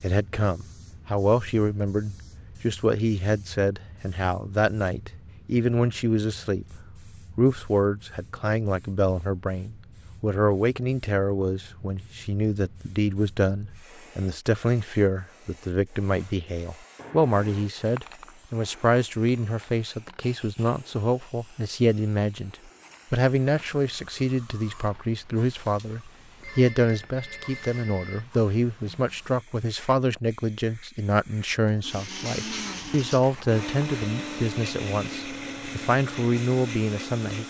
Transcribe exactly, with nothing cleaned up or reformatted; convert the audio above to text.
It had come. How well she remembered just what he had said, and how, that night, even when she was asleep, Rufe's words had clanged like a bell in her brain. What her awakening terror was when she knew that the deed was done, and the stifling fear that the victim might be Hale. "Well, Marty," he said, and was surprised to read in her face that the case was not so hopeful as he had imagined. But having naturally succeeded to these properties through his father, he had done his best to keep them in order, though he was much struck with his father's negligence in not insuring Soft's life. He resolved to attend to the business at once, the fine for renewal being a sum that he